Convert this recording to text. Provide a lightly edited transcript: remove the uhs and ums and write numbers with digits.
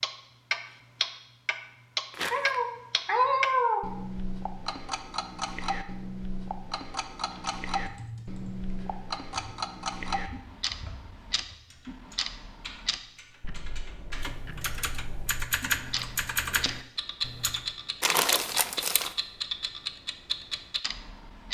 (no speech)